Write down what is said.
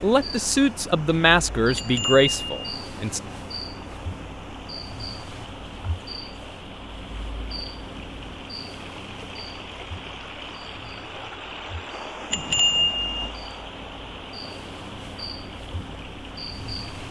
Let the suits of the maskers be graceful.